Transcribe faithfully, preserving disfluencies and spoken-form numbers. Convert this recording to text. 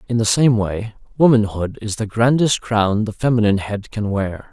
In the same way, womanhood is the grandest crown the feminine head can wear.